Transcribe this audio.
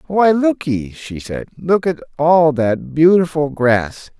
"Why, looky," she said. "Look at all that beautiful grass.